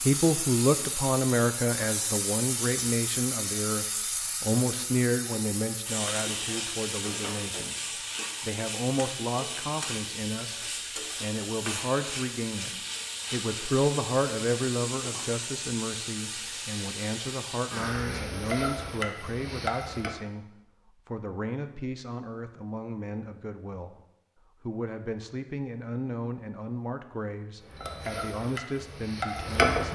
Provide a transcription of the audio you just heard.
People who looked upon America as the one great nation of the earth almost sneered when they mentioned our attitude toward the lizard nations. They have almost lost confidence in us, and it will be hard to regain it. It would thrill the heart of every lover of justice and mercy, and would answer the heart-longings of millions who have prayed without ceasing for the reign of peace on earth among men of goodwill, who would have been sleeping in unknown and unmarked graves had the armistice been determined